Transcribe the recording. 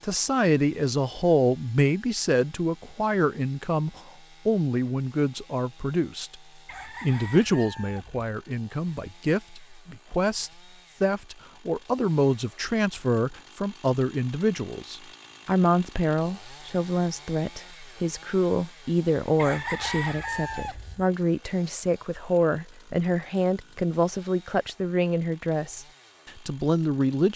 society as a whole may be said to acquire income only when goods are produced. Individuals may acquire income by gift, bequest, theft, or other modes of transfer from other individuals. Armand's peril, Chauvelin's threat, his cruel either-or which she had accepted. Marguerite turned sick with horror, and her hand convulsively clutched the ring in her dress. To blend the religious